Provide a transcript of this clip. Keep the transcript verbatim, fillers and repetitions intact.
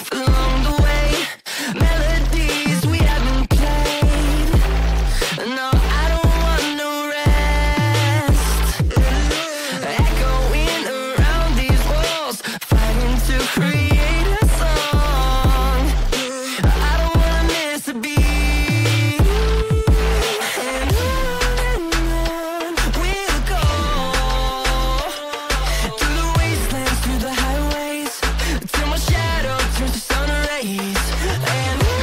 along the way. Melodies we haven't played. No, I don't want no rest. Echoing around these walls, fighting to create a song. I don't wanna miss a beat. And on and on we'll go, through the wastelands, through the highways, till my shadow turns to sun rays. And